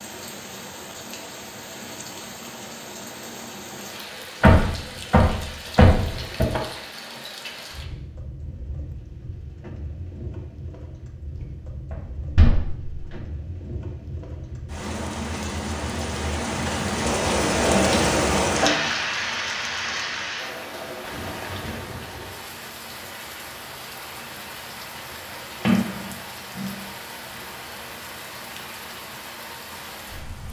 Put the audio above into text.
(no speech)